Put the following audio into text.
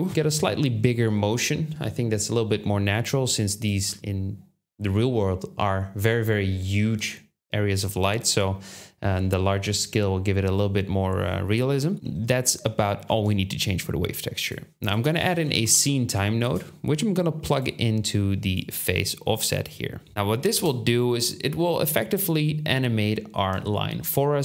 get a slightly bigger motion. I think that's a little bit more natural, since these in the real world are very, very huge areas of light. So the larger scale will give it a little bit more realism. That's about all we need to change for the wave texture. Now I'm going to add in a scene time node, which I'm going to plug into the face offset here. Now what this will do is it will effectively animate our line for us.